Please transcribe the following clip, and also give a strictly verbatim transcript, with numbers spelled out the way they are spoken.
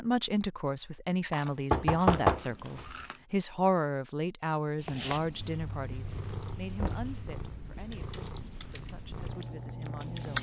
much intercourse with any families beyond that circle. His horror of late hours and large dinner parties made him unfit for any acquaintance but such as would visit him on his own